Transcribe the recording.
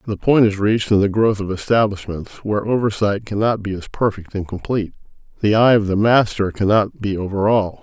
The point is reached in the growth of establishments where oversight cannot be as perfect and complete. The eye of the master cannot be over all.